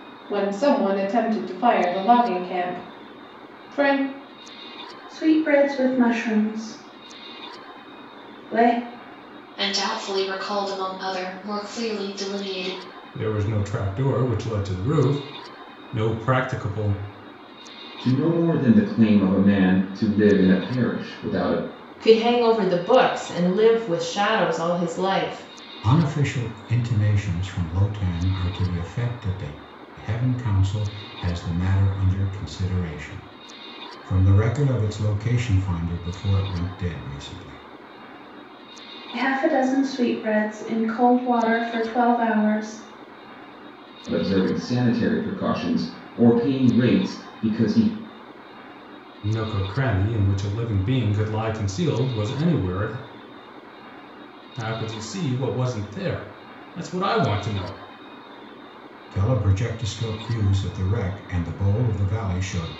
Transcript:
when someone attempted to fire the logging camp. Frank? Sweetbreads with mushrooms. Way? And doubtfully recalled among other, more clearly delineated. There was no trapdoor which led to the roof. No practicable. To no more than the claim of a man to live in a parish without it. Could hang over the books and live with shadows all his life. Unofficial intimations from Lotan are to the effect that the Heaven Council has the matter under consideration. From the record of its location finder before it went dead recently. Half a dozen sweetbreads in cold water for 12 hours. Observing sanitary precautions or paying rates because he... Nook or cranny in which a living being could lie concealed was anywhere. How could you see what wasn't there? That's what I want to know. Teleprojectoscope views of the wreck and the bowl of the valley showed